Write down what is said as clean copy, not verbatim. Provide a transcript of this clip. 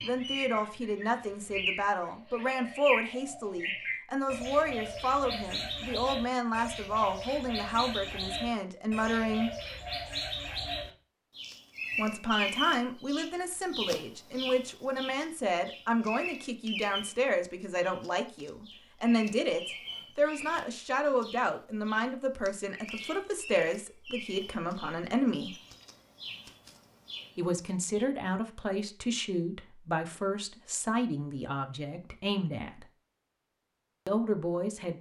Then Theodulf heeded nothing save the battle, but ran forward hastily, and those warriors followed him, the old man last of all, holding the hauberk in his hand, and muttering, "Once upon a time, we lived in a simple age, in which when a man said, 'I'm going to kick you downstairs because I don't like you,' and then did it, there was not a shadow of doubt in the mind of the person at the foot of the stairs that he had come upon an enemy. It was considered out of place to shoot by first sighting the object aimed at. The older boys had